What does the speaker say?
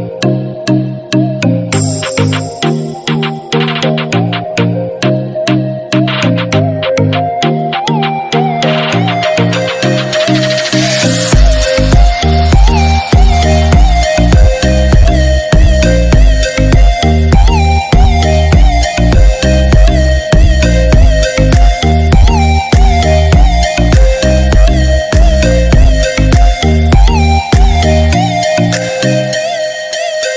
(no speech)